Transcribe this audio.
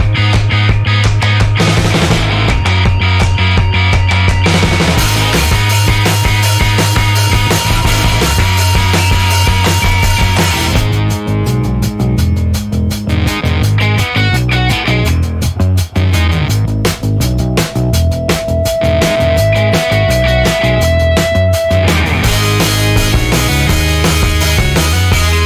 (no speech)